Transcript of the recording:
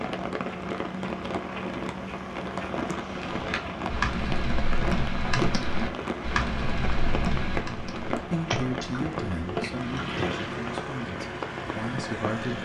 Compared to your time, some of the survived